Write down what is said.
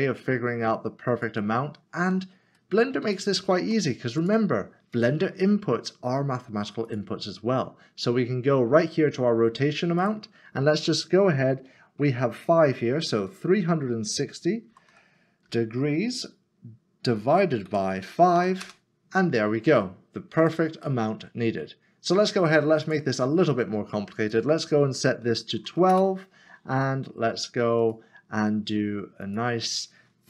of figuring out the perfect amount, and Blender makes this quite easy because remember, Blender inputs are mathematical inputs as well. So we can go right here to our rotation amount, and let's just go ahead. We have 5 here, so 360 degrees divided by 5, and there we go, the perfect amount needed. So let's go ahead, let's make this a little bit more complicated. Let's go and set this to 12, and let's go and do a nice